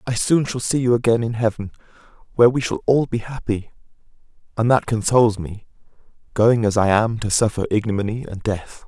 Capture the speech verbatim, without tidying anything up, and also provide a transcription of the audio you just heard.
I soon shall see you again in heaven, where we shall all be happy, and that consoles me, going as I am to suffer ignominy and death.